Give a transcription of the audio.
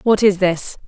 What is this?